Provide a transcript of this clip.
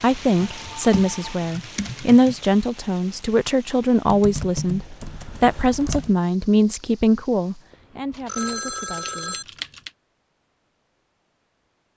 "I think," said Mrs. Ware, in those gentle tones to which her children always listened, "that presence of mind means keeping cool, and having your wits about you."